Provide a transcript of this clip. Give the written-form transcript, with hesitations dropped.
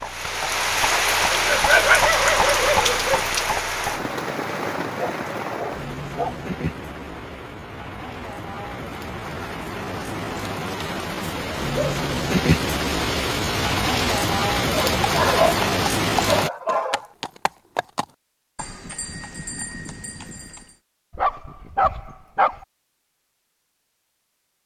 (no speech)